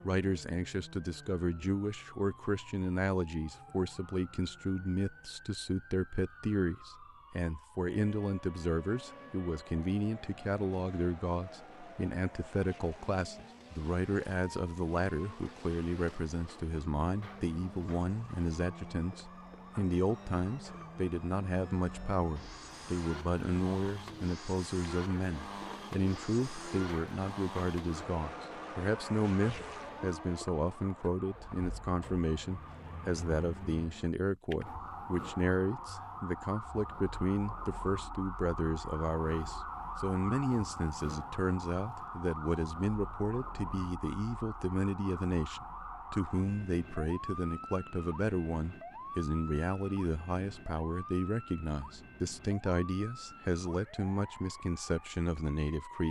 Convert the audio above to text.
Writers anxious to discover Jewish or Christian analogies forcibly construed myths to suit their pet theories, and for indolent observers, it was convenient to catalog their gods in antithetical classes. The writer adds of the latter, who clearly represents to his mind the evil one and his adjutants. In the old times, they did not have much power. They were but annoyers and opposers of men, and in truth, they were not regarded as gods. Perhaps no myth has been so often quoted in its confirmation as that of the ancient Iroquois, which narrates the conflict between the first two brothers of our race. So in many instances it turns out that what has been reported to be the evil divinity of a nation, to whom they pray to the neglect of a better one, is in reality the highest power they recognize. Distinct ideas has led to much misconception of the native creation.